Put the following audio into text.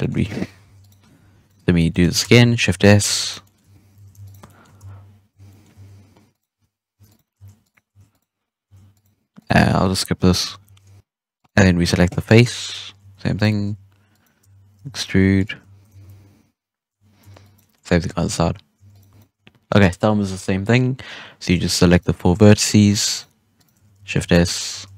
Let me do this again. Shift S. I'll just skip this. And then we select the face. Same thing. Extrude. Same thing on the side. Okay, thumb is the same thing. So you just select the 4 vertices. Shift S.